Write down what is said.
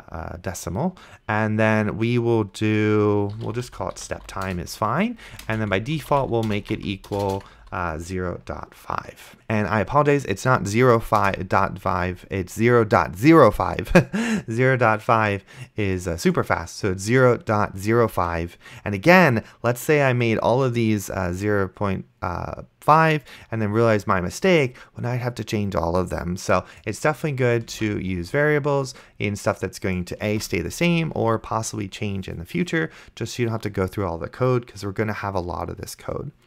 decimal, and then we'll just call it step time is fine, and then by default we'll make it equal 0.5. And I apologize, it's not 0.5, it's 0.05. 0.5 is super fast, so it's 0.05. And again, let's say I made all of these 0.5 and then realized my mistake. Well, now I'd have to change all of them. So it's definitely good to use variables in stuff that's going to stay the same or possibly change in the future, just so you don't have to go through all the code, because we're going to have a lot of this code.